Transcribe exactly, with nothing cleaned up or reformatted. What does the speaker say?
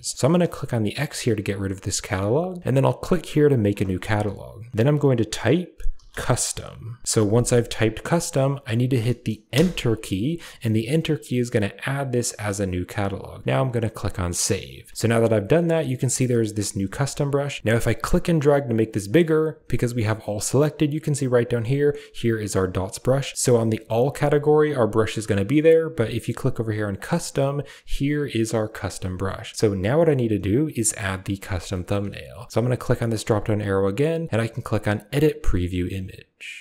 So I'm going to click on the X here to get rid of this catalog, and then I'll click here to make a new catalog. Then I'm going to type custom. So once I've typed custom, I need to hit the enter key, and the enter key is going to add this as a new catalog. Now I'm going to click on save. So now that I've done that, you can see there's this new custom brush. Now if I click and drag to make this bigger, because we have all selected, you can see right down here, here is our dots brush. So on the all category, our brush is going to be there, but if you click over here on custom, here is our custom brush. So now what I need to do is add the custom thumbnail. So I'm going to click on this drop down arrow again, and I can click on edit preview image.